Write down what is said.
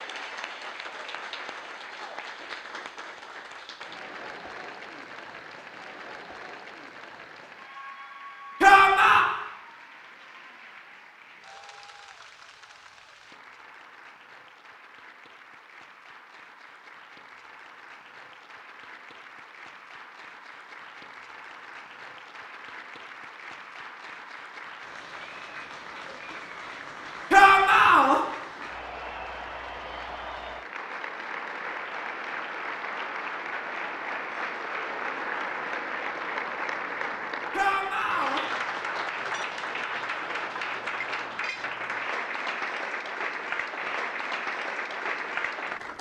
(no speech)